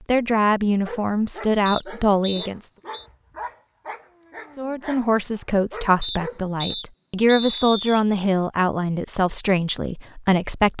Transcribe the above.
Their drab uniforms stood out dully against the swords and horses' coats tossed back the light. The figure of a soldier on the hill outlined itself strangely, unexpectedly.